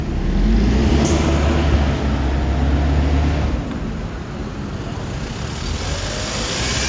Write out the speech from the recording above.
(no speech)